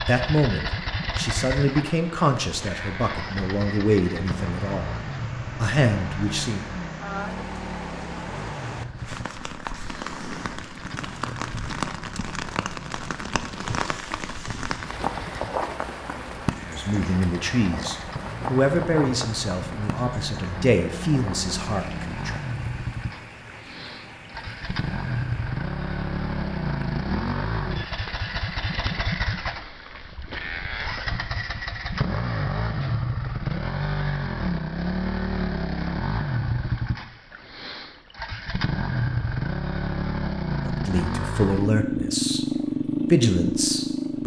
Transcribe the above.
That moment, she suddenly became conscious that her bucket no longer weighed anything at all. A hand which seemed was moving in the trees. Whoever buries himself in the opposite of day feels his heart contract. Lead to full alertness, vigilance,